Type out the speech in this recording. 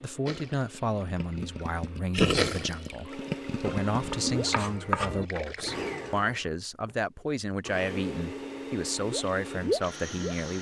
The four did not follow him on these wild ranges of the jungle, but went off to sing songs with other wolves. Marshes of that poison which I have eaten. He was so sorry for himself that he nearly